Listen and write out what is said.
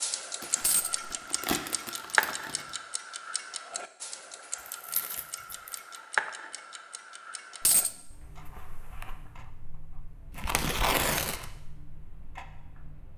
(no speech)